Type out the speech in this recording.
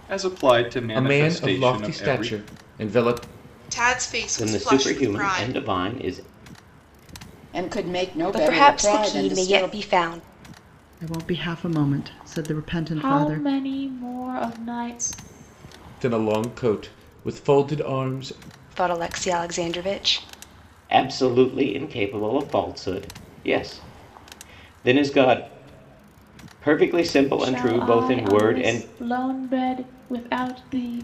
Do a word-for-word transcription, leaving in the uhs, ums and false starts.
as applied to manifestation a man of lofty of stature, every... enveloped. Tad's face was flushed with pride. Then the superhuman and divine is... And could make no but better perhaps the key may yet be found. There won't be half a moment, said the repentant How father. How many more of nights? Then a long coat, with folded arms, thought Alexei Alexandrovich. Absolutely incapable of falsehood, yes. Then is God perfectly simple and Shall true, both I in word and... lone bed without thee